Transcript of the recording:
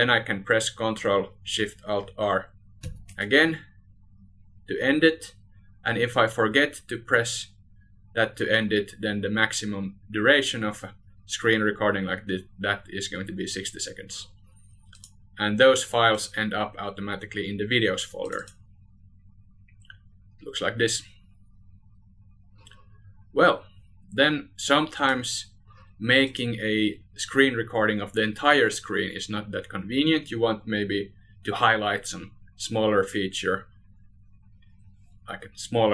Then I can press Ctrl-Shift-Alt-R again to end it. And if I forget to press that to end it, then the maximum duration of a screen recording like this, that is going to be 60 seconds. And those files end up automatically in the videos folder. It looks like this. Well, then sometimes making a screen recording of the entire screen is not that convenient. You want maybe to highlight some smaller feature, like a smaller